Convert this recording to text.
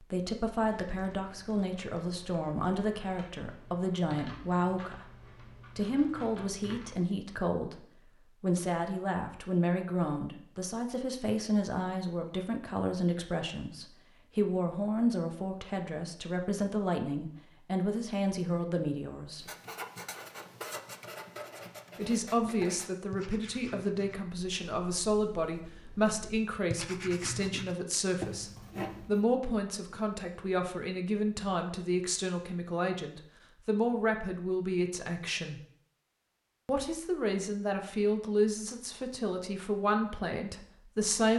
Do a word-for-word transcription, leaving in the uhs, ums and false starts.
They typified the paradoxical nature of the storm under the character of the giant Waoka. To him cold was heat, and heat cold. When sad he laughed, when merry groaned. The sides of his face and his eyes were of different colors and expressions. He wore horns or a forked headdress to represent the lightning, and with his hands he hurled the meteors. It is obvious that the rapidity of the decomposition of a solid body must increase with the extension of its surface. The more points of contact we offer in a given time to the external chemical agent, the more rapid will be its action. What is the reason that a field loses its fertility for one plant, the same